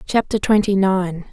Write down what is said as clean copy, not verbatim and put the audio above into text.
Chapter 29.